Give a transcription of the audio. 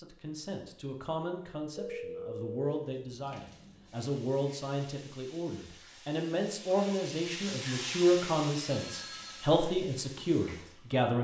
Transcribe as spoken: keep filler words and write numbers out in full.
consent to a common conception of the world they desire, as a world scientifically ordered, an immense organization of mature common sense, healthy and secure, gathering